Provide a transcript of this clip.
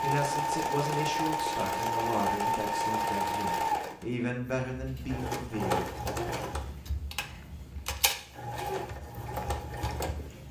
In essence, it was an issue of starting the lottery with excellent revenue, even better than being revealed.